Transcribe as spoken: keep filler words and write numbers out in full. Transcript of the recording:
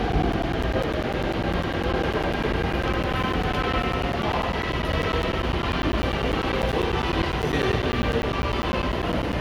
(no speech)